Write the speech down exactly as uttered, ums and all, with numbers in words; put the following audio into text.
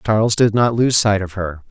Charles did not lose sight of her.